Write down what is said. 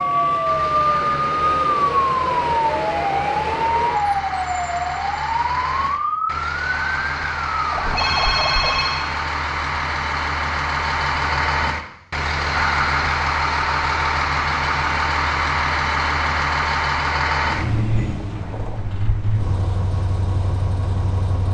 (no speech)